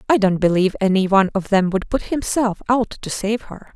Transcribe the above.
I don't believe any one of them would put himself out to save her.